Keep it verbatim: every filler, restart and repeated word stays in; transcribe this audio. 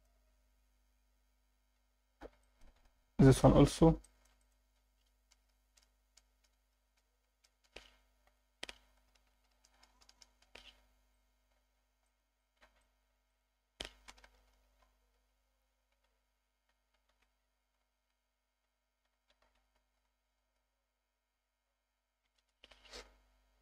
This one also.